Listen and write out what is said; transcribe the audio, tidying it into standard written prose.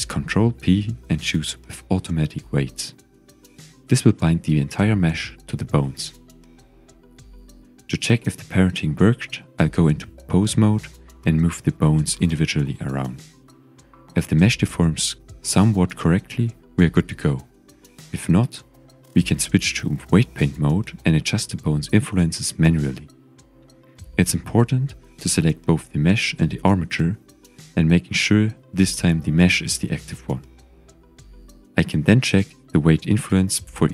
is Ctrl-P and choose with automatic weights. This will bind the entire mesh to the bones. To check if the parenting worked, I'll go into pose mode and move the bones individually around. If the mesh deforms somewhat correctly, we are good to go. If not, we can switch to weight paint mode and adjust the bone's influences manually. It's important to select both the mesh and the armature and making sure this time the mesh is the active one. I can then check the weight influence for